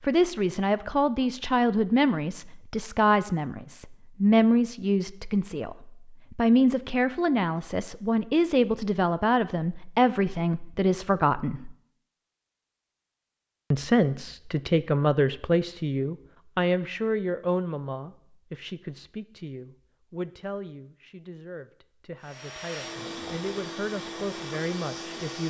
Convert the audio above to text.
For this reason I have called these childhood memories disguise memories, memories used to conceal. By means of careful analysis one is able to develop out of them everything that is forgotten. And since, to take a mother's place to you, I am sure your own mamma, if she could speak to you, would tell you she deserved to have the title, and it would hurt us both very much if you